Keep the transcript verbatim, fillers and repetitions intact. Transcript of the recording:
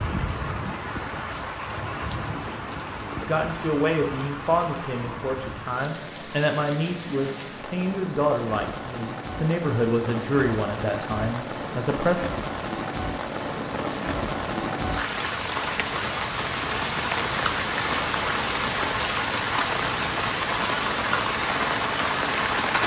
I got into a way of being fond of him in course of time, and that my niece was tame as daughter like to me. The neighbourhood was a dreary one at that time, as at present.